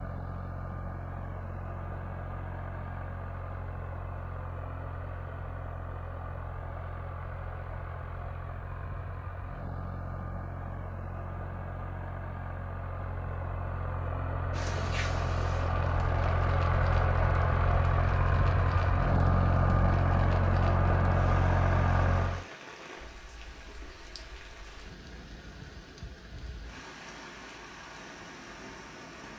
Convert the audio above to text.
(no speech)